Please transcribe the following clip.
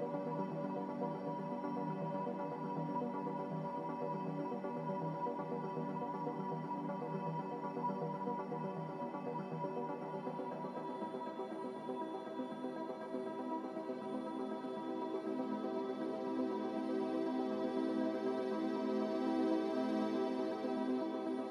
(no speech)